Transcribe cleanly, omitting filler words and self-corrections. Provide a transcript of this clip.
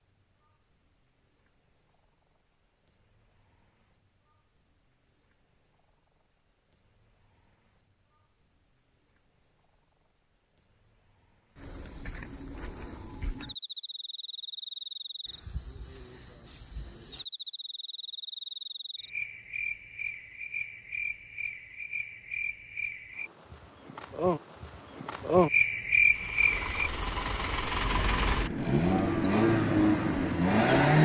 Oh.